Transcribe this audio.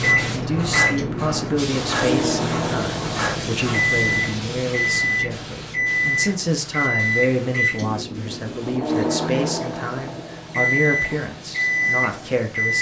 reduce the impossibility of space and time, which he declared to be merely subjective. And since his time, very many philosophers have believed that space and time are mere appearance, not characteristics.